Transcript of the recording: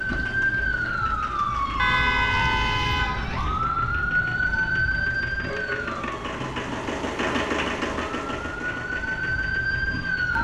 (no speech)